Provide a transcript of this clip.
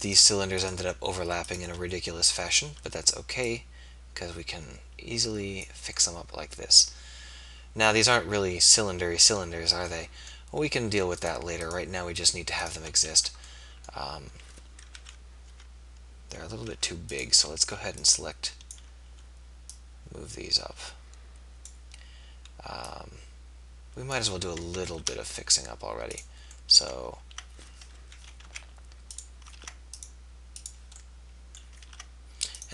these cylinders ended up overlapping in a ridiculous fashion, but that's okay because we can easily fix them up like this. Now these aren't really cylindery cylinders, are they? Well, we can deal with that later. Right now we just need to have them exist. They're a little bit too big, so let's go ahead and move these up. We might as well do a little bit of fixing up already. So